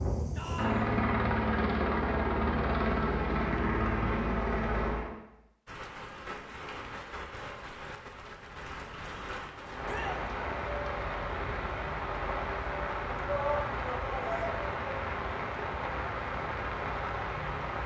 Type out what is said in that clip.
(no speech)